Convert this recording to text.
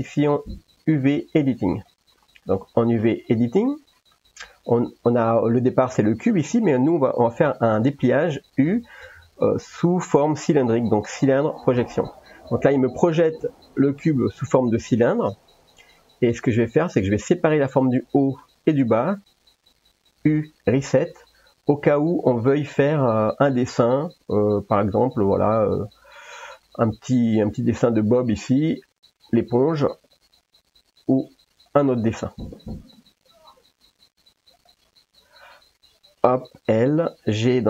ici en UV Editing. Donc en UV Editing, on a le départ c'est le cube ici, mais nous on va faire un dépliage U sous forme cylindrique, donc cylindre projection. Donc là il me projette le cube sous forme de cylindre, et ce que je vais faire c'est que je vais séparer la forme du haut et du bas, U Reset, au cas où on veuille faire un dessin, par exemple voilà un petit dessin de Bob ici, l'éponge, ou un autre dessin. Hop, L, G